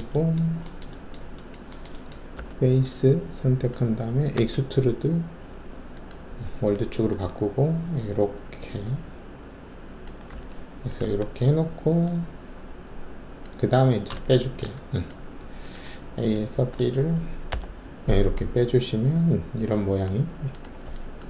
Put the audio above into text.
베이스 선택한 다음에 익스트루드 월드 축으로 바꾸고 이렇게 그래서 이렇게 해놓고 그 다음에 이제 빼줄게요. A에서 B를 이렇게 빼주시면 이런 모양이